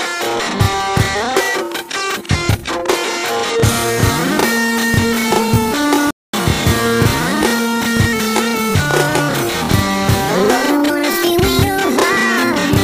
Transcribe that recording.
(no speech)